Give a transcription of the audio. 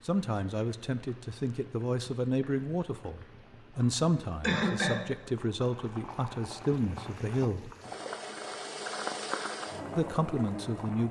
Sometimes I was tempted to think it the voice of a neighbouring waterfall, and sometimes the subjective result of the utter stillness of the hill. The compliments of the new